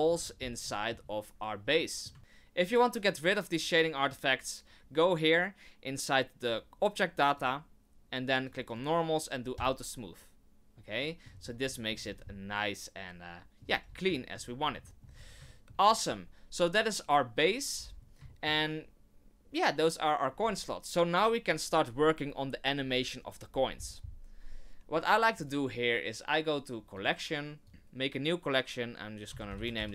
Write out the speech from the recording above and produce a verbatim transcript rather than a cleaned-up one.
holes inside of our base. If you want to get rid of these shading artifacts, go here inside the object data and then click on normals and do auto smooth. Okay, so this makes it nice and uh, yeah, clean as we want it. Awesome. So that is our base, and yeah, those are our coin slots. So now we can start working on the animation of the coins. What I like to do here is I go to collection, make a new collection. I'm just gonna rename